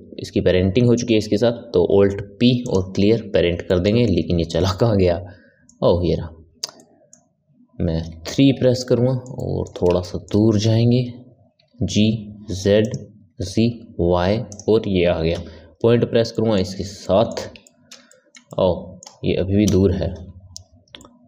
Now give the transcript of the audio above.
इसकी पेरेंटिंग हो चुकी है इसके साथ, तो Alt P और क्लियर पेरेंट कर देंगे। लेकिन ये चला कहाँ गया? ओह ये रहा। मैं 3 प्रेस करूँगा और थोड़ा सा दूर जाएंगे, G Z Z Y और ये आ गया। पॉइंट प्रेस करूँगा इसके साथ, ओह ये अभी भी दूर है,